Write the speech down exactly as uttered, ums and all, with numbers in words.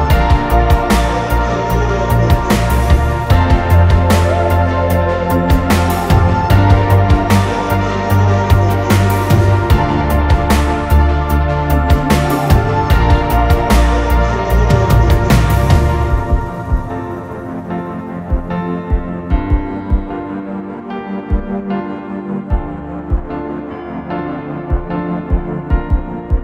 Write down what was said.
(no speech)